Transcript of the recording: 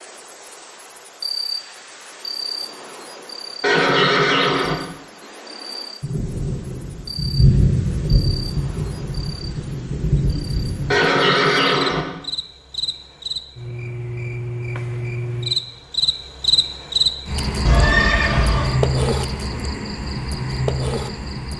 (no speech)